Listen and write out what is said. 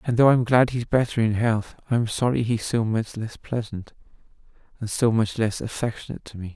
And though I'm glad he's better in health, I'm sorry he's so much less pleasant, and so much less affectionate to me.